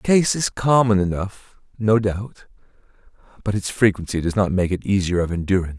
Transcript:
Case is common enough, no doubt, but its frequency does not make it easier of endurance.